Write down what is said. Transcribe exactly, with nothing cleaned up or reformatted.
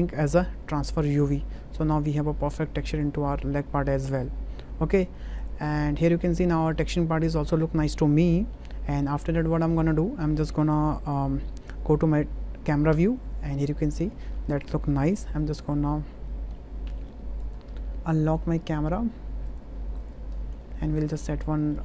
as a transfer U V. So now we have a perfect texture into our leg part as well. Okay, and here you can see now our texturing part is also look nice to me. And after that, what I'm gonna do, I'm just gonna um, go to my camera view, and here you can see that look nice. I'm just gonna unlock my camera, and we'll just set one